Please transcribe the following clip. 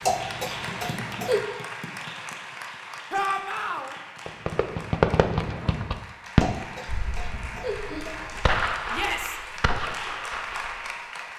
(no speech)